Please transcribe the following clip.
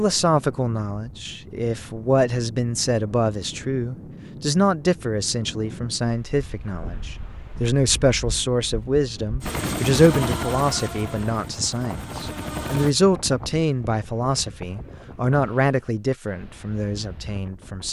Philosophical knowledge, if what has been said above is true, does not differ essentially from scientific knowledge. There's no special source of wisdom, which is open to philosophy but not to science, and the results obtained by philosophy are not radically different from those obtained from science.